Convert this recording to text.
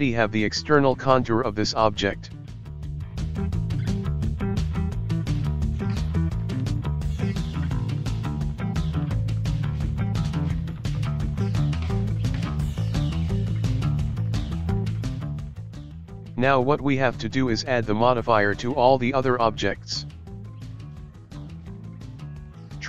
have the external contour of this object. Now what we have to do is add the modifier to all the other objects.